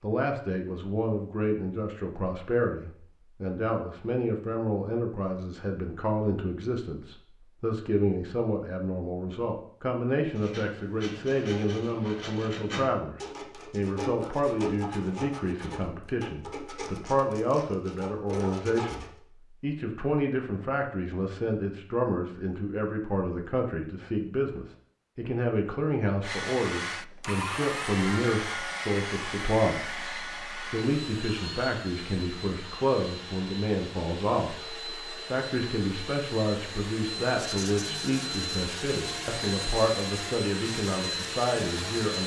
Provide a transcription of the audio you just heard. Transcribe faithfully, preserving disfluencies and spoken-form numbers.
The last date was one of great industrial prosperity, and doubtless many ephemeral enterprises had been called into existence, thus giving a somewhat abnormal result. Combination affects a great saving in the number of commercial travelers, a result partly due to the decrease in competition, but partly also to better organization. Each of twenty different factories must send its drummers into every part of the country to seek business. It can have a clearinghouse for orders and ship from the nearest source of supply. The least efficient factories can be first closed when demand falls off. Factories can be specialized to produce that for which each is best fitted. That's in a part of the study of economic society here